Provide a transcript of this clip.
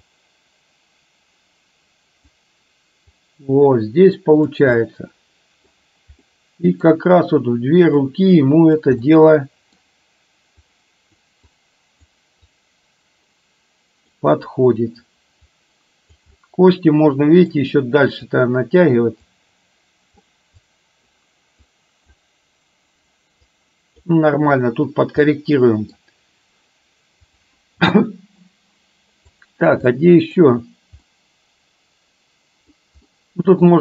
Вот здесь получается. И как раз вот в 2 руки ему это дело подходит. Кости можно, видите, еще дальше-то натягивать. Нормально, тут подкорректируем. Так, а где еще? Тут можно